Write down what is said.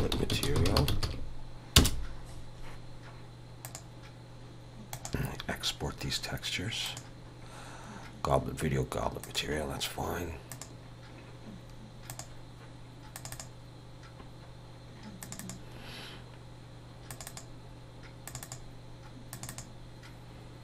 material. Export these textures. Goblet video, goblet material, that's fine.